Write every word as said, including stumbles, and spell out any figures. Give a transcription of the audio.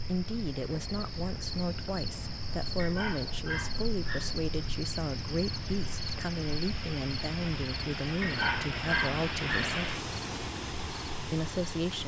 Indeed, it was not once nor twice that for a moment she was fully persuaded she saw a great beast coming leaping and bounding through the moonlight to have her all to himself. In association